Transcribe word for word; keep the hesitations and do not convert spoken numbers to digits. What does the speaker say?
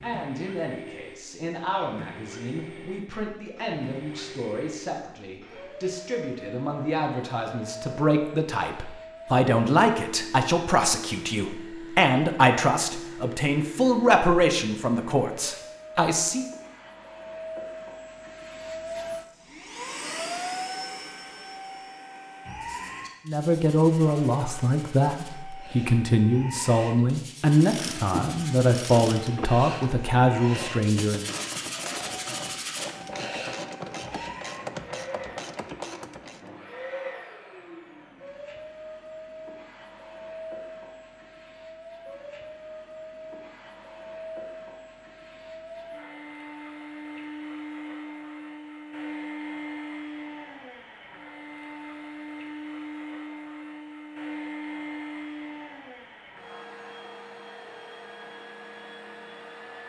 And in any case, in our magazine, we print the end of each story separately, distributed among the advertisements to break the type. If I don't like it, I shall prosecute you, and, I trust, obtain full reparation from the courts. I see. Never get over a loss like that, he continued solemnly, and next time that I fall into talk with a casual stranger,